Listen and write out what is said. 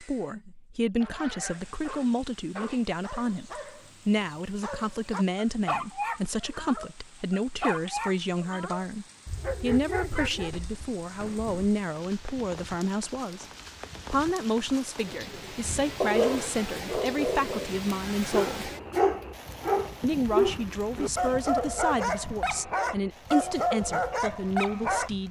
Before, he had been conscious of the critical multitude looking down upon him. Now it was a conflict of man to man, and such a conflict had no terrors for his young heart of iron. He had never appreciated before how low and narrow and poor the farmhouse was. Upon that motionless figure, his sight gradually centered with every faculty of mind and soul. In rush, he drove his spurs into the sides of his horse, and in instant answer felt the noble steed